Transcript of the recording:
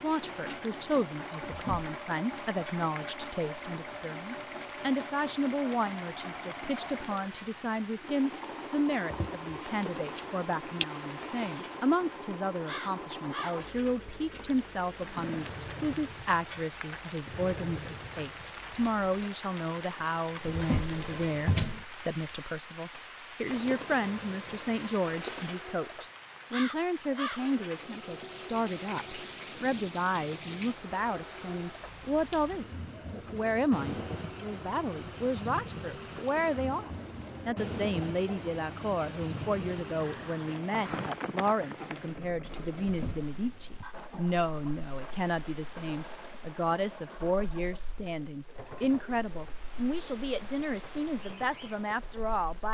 Rochford was chosen as the common friend of acknowledged taste and experience, and a fashionable wine merchant was pitched upon to decide with him the merits of these candidates for Bacchanalian fame. Amongst his other accomplishments, our hero piqued himself upon the exquisite accuracy of his organs of taste. "Tomorrow you shall know the how, the when, and the where," said Mr. Percival. "Here's your friend, Mr. St. George, and his coach." When Clarence Hervey came to his senses, he started up, rubbed his eyes, and looked about, exclaiming, "What's all this? Where am I? Where's Baddely? Where's Rochford? Where are they all? That the same Lady Delacour whom 4 years ago, when we met at Florence, you compared to the Venus de Medici. No, it cannot be the same. A goddess of 4 years' standing. Incredible. And we shall be at dinner as soon as the best of 'em after all.